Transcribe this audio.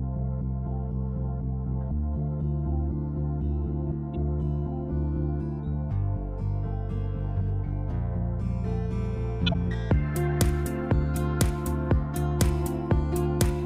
(no speech)